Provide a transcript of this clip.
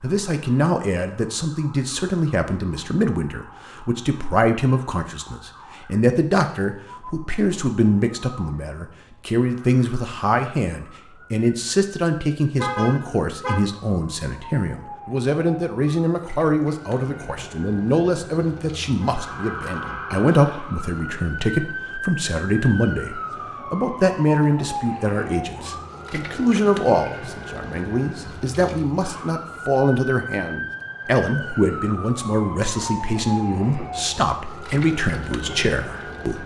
To this I can now add that something did certainly happen to Mr. Midwinter, which deprived him of consciousness, and that the doctor, who appears to have been mixed up in the matter, carried things with a high hand, and insisted on taking his own course in his own sanitarium. It was evident that raising a McClary was out of the question, and no less evident that she must be abandoned. I went up with a return ticket from Saturday to Monday, about that matter in dispute at our agent's. The conclusion of all, said John Mangles, is that we must not fall into their hands. Ellen, who had been once more restlessly pacing the room, stopped and returned to his chair.